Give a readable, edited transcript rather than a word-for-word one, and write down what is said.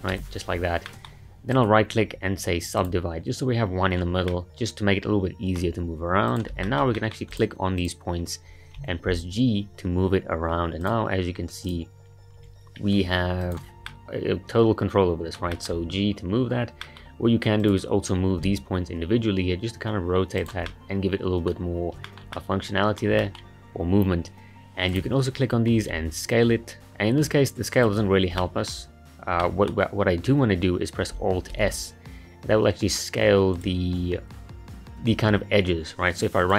right? Just like that. Then I'll right click and say subdivide, just so we have one in the middle, just to make it a little bit easier to move around. And now we can actually click on these points and press G to move it around. And now, as you can see, we have total control over this, right? So G to move that. What you can do is also move these points individually here, just to kind of rotate that and give it a little bit more functionality there, or movement. And you can also click on these and scale it. And in this case, the scale doesn't really help us. What I do want to do is press Alt S. That will actually scale the kind of edges, right? So if I right